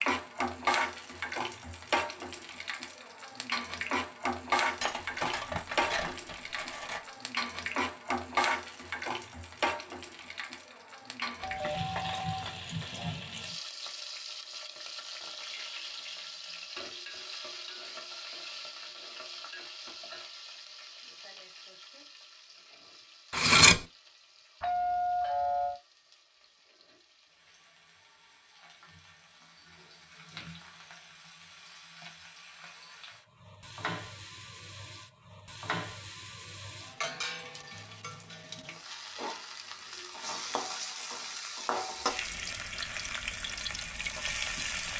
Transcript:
(no speech)